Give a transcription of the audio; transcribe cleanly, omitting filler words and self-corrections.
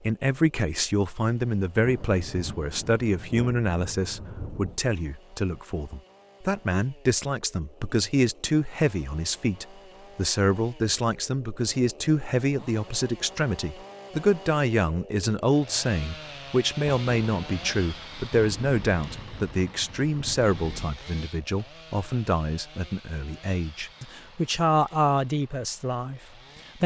In every case, you'll find them in the very places where a study of human analysis would tell you to look for them. That man dislikes them because he is too heavy on his feet. The cerebral dislikes them because he is too heavy at the opposite extremity. The good die young is an old saying which may or may not be true, but there is no doubt that the extreme cerebral type of individual often dies at an early age. Which are our deepest life.